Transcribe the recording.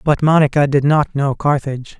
But Monica did not know Carthage.